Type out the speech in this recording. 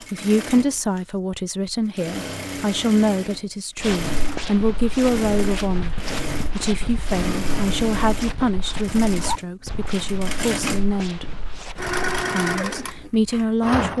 If you can decipher what is written here, I shall know that it is true, and will give you a robe of honour. But if you fail, I shall have you punished with many strokes, because you are falsely named." Hans, meeting a large